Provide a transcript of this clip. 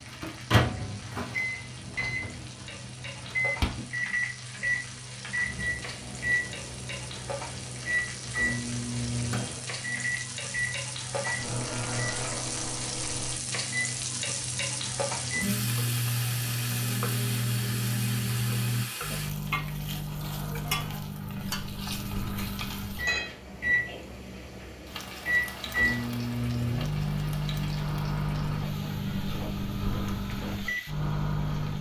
(no speech)